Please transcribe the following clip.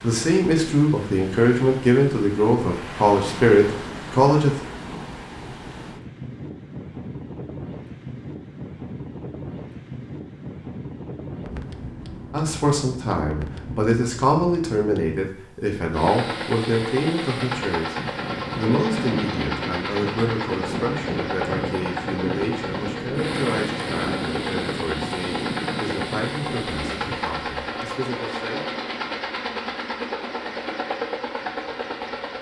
The same is true of the encouragement given to the growth of college spirit. Lasts for some time, but it is commonly terminated, if at all, with the attainment of maturity. The most immediate and unequivocal expression of that archaic human nature which characterizes man in the predatory stage is the fighting propensity to conquer. His physical strength